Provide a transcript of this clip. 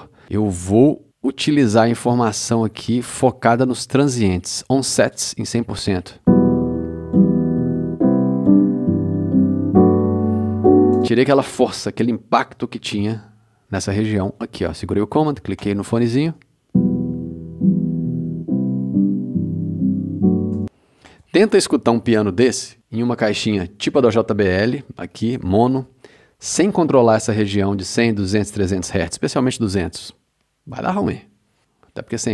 Eu vou utilizar a informação aqui focada nos transientes, onsets em 100%. Tirei aquela força, aquele impacto que tinha nessa região aqui, ó. Segurei o Command, cliquei no fonezinho. Tenta escutar um piano desse em uma caixinha tipo a da JBL, aqui, mono, sem controlar essa região de 100, 200, 300 Hz, especialmente 200. Vai dar ruim. Até porque 100